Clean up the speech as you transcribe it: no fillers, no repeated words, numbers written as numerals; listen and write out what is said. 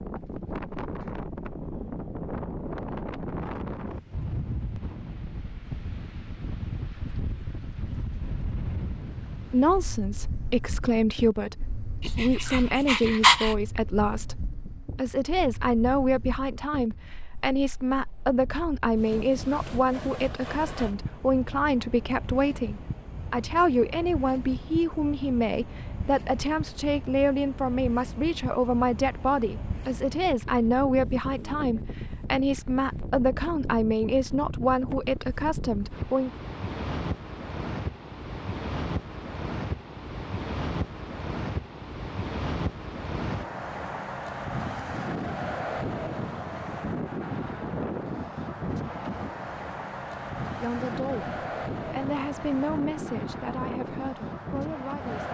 "Nonsense!" exclaimed Hubert, with some energy in his voice at last. "As it is, I know we're behind time, and the Count, I mean, is not one who is accustomed or inclined to be kept waiting. I tell you, any one, be he whom he may, that attempts to take Leoline from me must reach her over my dead body. As it is, I know we're behind time, and the Count, I mean, is not one who is accustomed or yonder door, and there has been no message that I have heard of. Royal riders